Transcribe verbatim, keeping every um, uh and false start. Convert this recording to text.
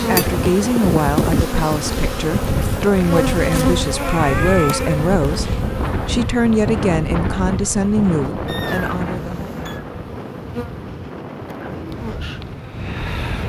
After gazing a while at the palace picture, during which her ambitious pride rose and rose, she turned yet again in condescending mood and honored the